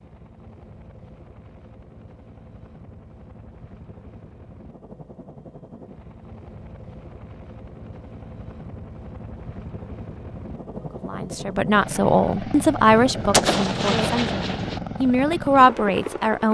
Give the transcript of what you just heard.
Leinster, but not so old. Of Irish books from the 4th century. He merely corroborates our own